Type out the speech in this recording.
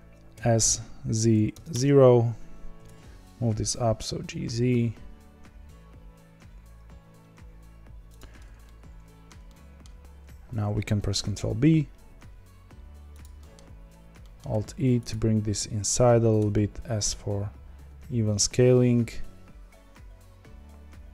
as Z0. Move this up, so GZ. Now we can press Ctrl B, Alt E to bring this inside a little bit, S for even scaling.